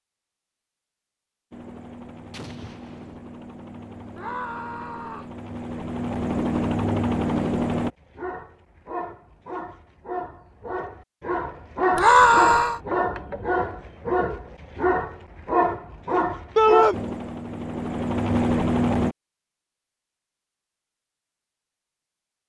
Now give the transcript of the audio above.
(no speech)